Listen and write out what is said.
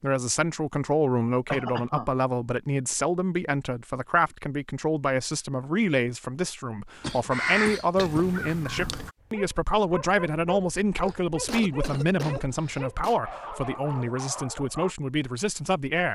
There is a central control room located on an upper level, but it needs seldom be entered, for the craft can be controlled by a system of relays from this room, or from any other room in the ship. This propeller would drive it at an almost incalculable speed with a minimum consumption of power, for the only resistance to its motion would be the resistance of the air.